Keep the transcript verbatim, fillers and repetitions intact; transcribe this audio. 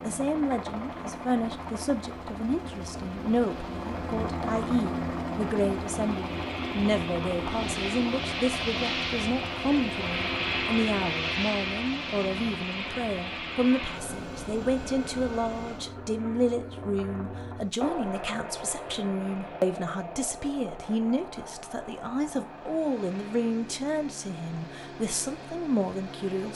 The same legend has furnished the subject of an interesting no player called Dai, the Great Assembly. Never a day passes in which this regret does not come to me. In the hour of morning or of evening prayer, from the passage they went into a large, dimly lit room adjoining the Count's reception room. Wavener had disappeared. He noticed that the eyes of all in the room turned to him with something more than curiosity.